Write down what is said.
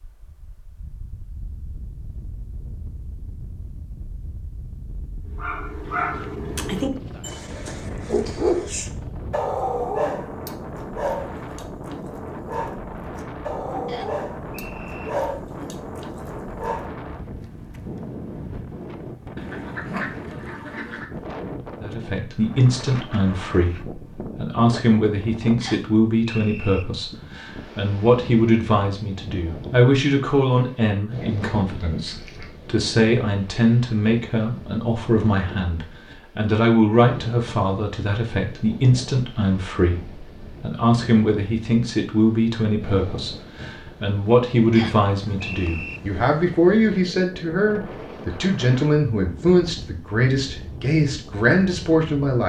I think... That effect, the instant I'm free, and ask him whether he thinks it will be to any purpose, and what he would advise me to do. I wish you to call on M in confidence, to say I intend to make her an offer of my hand, and that I will write to her father to that effect the instant I am free, and ask him whether he thinks it will be to any purpose, and what he would advise me to do. You have before you, he said to her, the two gentlemen who influenced the greatest, gayest, grandest portion of my life.